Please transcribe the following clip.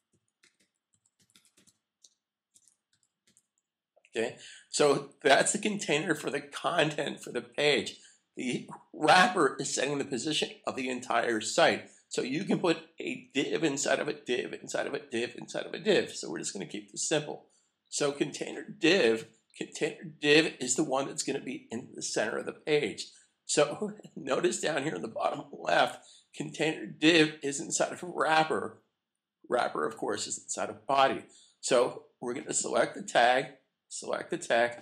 Okay, so that's the container for the content for the page. The wrapper is setting the position of the entire site. So you can put a div inside of a div, inside of a div, inside of a div. So we're just going to keep this simple. So container div is the one that's going to be in the center of the page. So notice down here in the bottom left, container div is inside of a wrapper. Wrapper, of course, is inside of body. So we're going to select the tag, select the text,